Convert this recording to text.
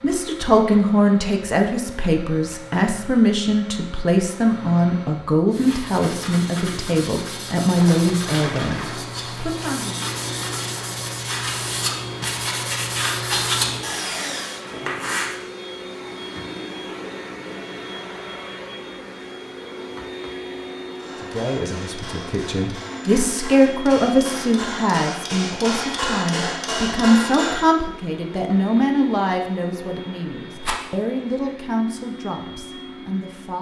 Mr. Tulkinghorn takes out his papers, asks permission to place them on a golden talisman at the table at my lady's elbow. Put it on. Today is Hospital Kitchen. This scarecrow of a suit has, in the course of time, become so complicated that no man alive knows what it means. Very little counsel drops, and the